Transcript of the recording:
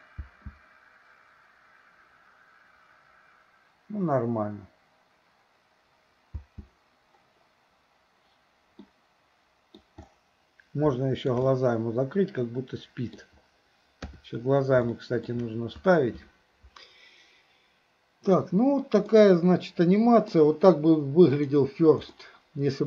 Ну, нормально. Можно еще глаза ему закрыть, как будто спит. Еще глаза ему, кстати, нужно ставить. Так, ну вот такая, значит, анимация. Вот так бы выглядел First, если